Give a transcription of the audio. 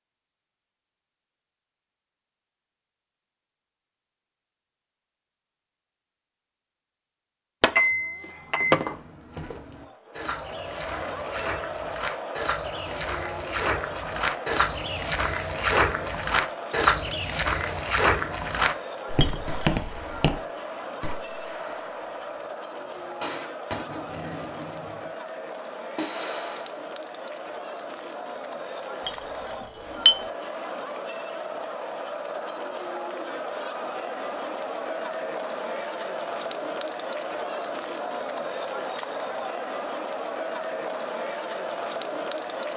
(no speech)